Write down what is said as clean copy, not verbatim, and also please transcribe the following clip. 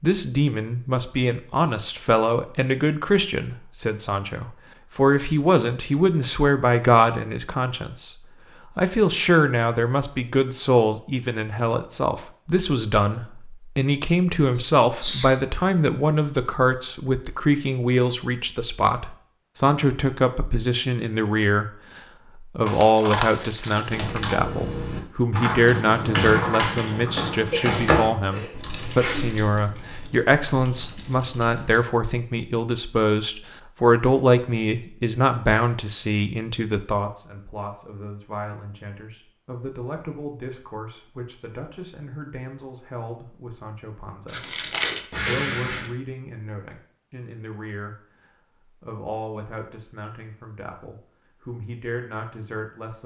"This demon must be an honest fellow and a good Christian," said Sancho, "for if he wasn't he wouldn't swear by God and his conscience. I feel sure now there must be good souls even in hell itself." This was done, and he came to himself by the time that one of the carts with the creaking wheels reached the spot. Sancho took up a position in the rear of all without dismounting from Dapple, whom he dared not desert lest some mischief should befall him. "But, señora, your excellence must not therefore think me ill disposed, for a dolt like me is not bound to see into the thoughts and plots of those vile enchanters." Of the delectable discourse which the duchess and her damsels held with Sancho Panza, well worth reading and noting. In the rear of all without dismounting from Dapple, whom he dared not desert lest